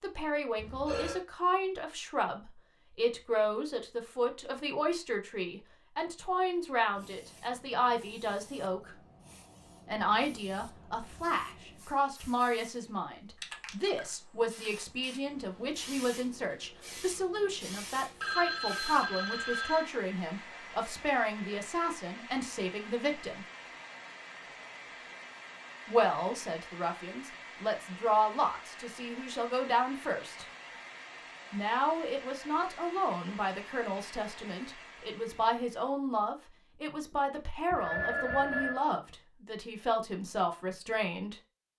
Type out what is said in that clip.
The periwinkle is a kind of shrub. It grows at the foot of the oyster tree and twines round it as the ivy does the oak. An idea, a flash, crossed Marius's mind. This was the expedient of which he was in search, the solution of that frightful problem which was torturing him, of sparing the assassin and saving the victim. "Well," said the ruffians, "let's draw lots to see who shall go down first." Now it was not alone by the colonel's testament, it was by his own love, it was by the peril of the one he loved, that he felt himself restrained.